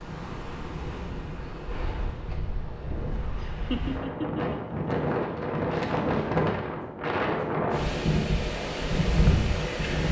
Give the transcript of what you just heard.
(no speech)